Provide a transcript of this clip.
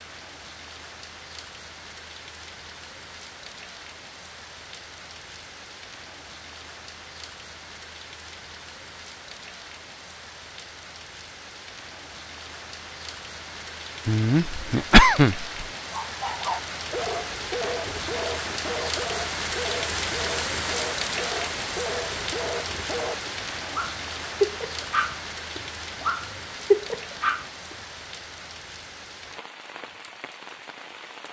(no speech)